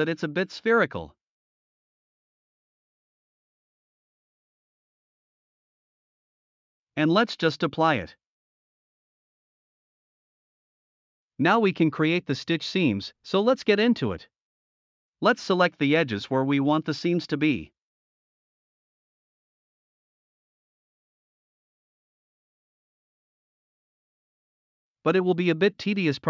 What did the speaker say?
that it's a bit spherical. And let's just apply it. Now we can create the stitch seams, so let's get into it. Let's select the edges where we want the seams to be. But it will be a bit tedious